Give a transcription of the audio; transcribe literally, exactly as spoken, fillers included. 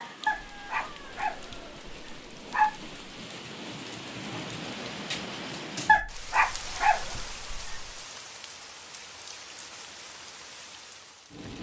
(no speech)